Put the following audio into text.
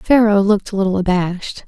Pharaoh looked a little abashed.